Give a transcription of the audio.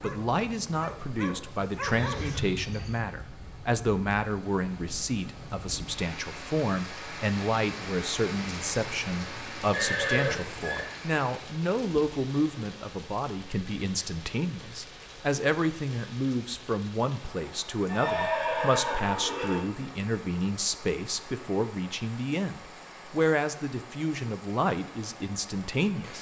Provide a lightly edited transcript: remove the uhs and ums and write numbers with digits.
But light is not produced by the transmutation of matter, as though matter were in receipt of a substantial form, and light were a certain inception of substantial form. Now, no local movement of a body can be instantaneous, as everything that moves from one place to another must pass through the intervening space before reaching the end, whereas the diffusion of light is instantaneous,